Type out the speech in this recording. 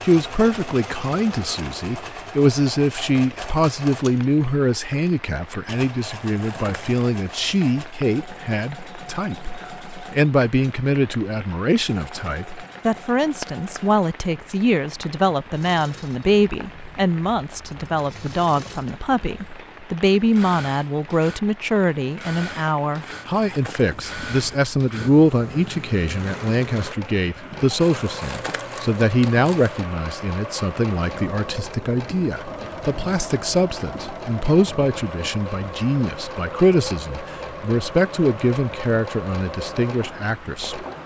She was perfectly kind to Susie. It was as if she positively knew her as handicapped for any disagreement by feeling that she, Kate, had type, and by being committed to admiration of type. That, for instance, while it takes years to develop the man from the baby, and months to develop the dog from the puppy, the baby monad will grow to maturity in an hour. High and fixed, this estimate ruled on each occasion at Lancaster Gate, the social scene, so that he now recognized in it something like the artistic idea, the plastic substance, imposed by tradition, by genius, by criticism, in respect to a given character on a distinguished actress.